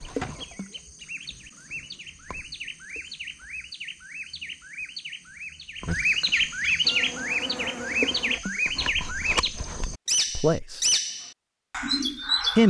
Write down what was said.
Place.